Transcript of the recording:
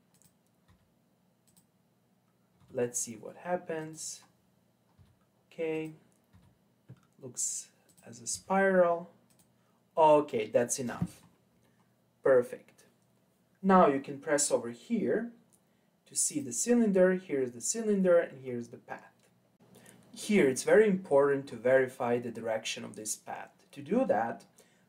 Let's see what happens. Okay, looks as a spiral. Okay, that's enough. Perfect. Now you can press over here to see the cylinder. Here's the cylinder and here's the path. Here it's very important to verify the direction of this path. To do that,